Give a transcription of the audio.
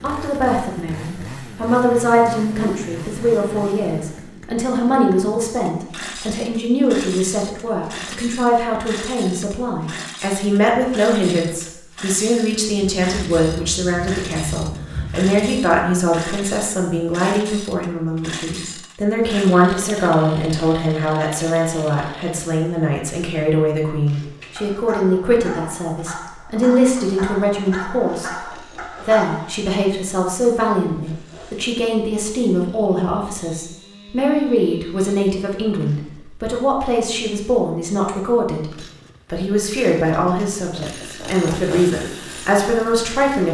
After the birth of Mary, her mother resided in the country for 3 or 4 years, until her money was all spent and her ingenuity was set at work to contrive how to obtain a supply. As he met with no hindrance, he soon reached the enchanted wood which surrounded the castle, and there he thought he saw the Princess Sunbeam gliding before him among the trees. Then there came one to Sir Gawain and told him how that Sir Lancelot had slain the knights and carried away the queen. She accordingly quitted that service and enlisted into a regiment of horse. There she behaved herself so valiantly that she gained the esteem of all her officers. Mary Read was a native of England, but at what place she was born is not recorded. But he was feared by all his subjects, and with good reason. As for the most trifling